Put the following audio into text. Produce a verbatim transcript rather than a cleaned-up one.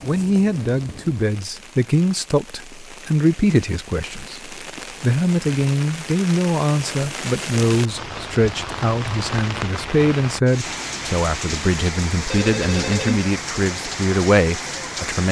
When he had dug two beds, the king stopped and repeated his questions. The hermit again gave no answer, but rose, stretched out his hand for the spade, and said, "So after the bridge had been completed and the intermediate cribs cleared away, a tremendous